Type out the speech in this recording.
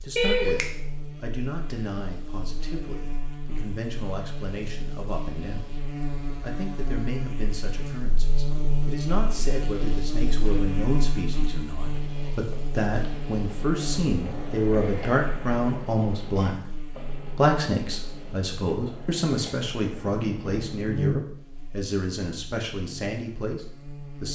To start with, I do not deny positively the conventional explanation of up and down. I think that there may have been such occurrences. It is not said whether the snakes were of a known species or not, but that when first seen they were of a dark brown, almost black. Black snakes, I suppose. Is there some especially froggy place near Europe, as there is an especially sandy place? The